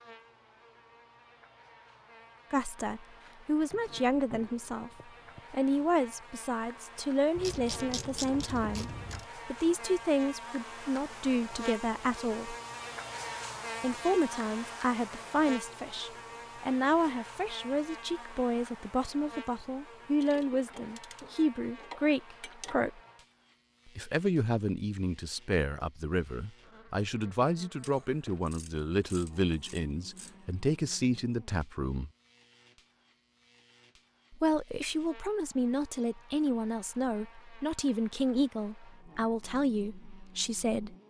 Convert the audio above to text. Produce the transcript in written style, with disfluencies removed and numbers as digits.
Guster, who was much younger than himself, and he was, besides, to learn his lesson at the same time, but these two things would not do together at all. In former times I had the finest fish, and now I have fresh rosy-cheeked boys at the bottom of the bottle who learn wisdom, Hebrew, Greek, croak. If ever you have an evening to spare up the river, I should advise you to drop into one of the little village inns and take a seat in the tap room. Well, if you will promise me not to let anyone else know, not even King Eagle, I will tell you, she said.